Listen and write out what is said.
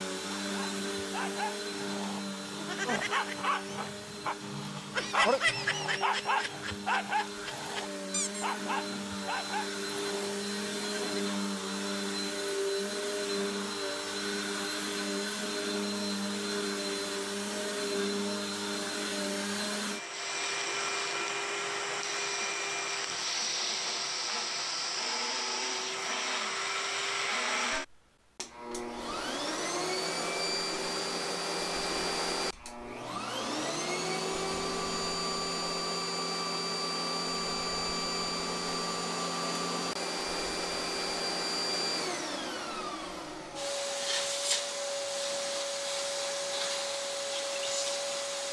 (no speech)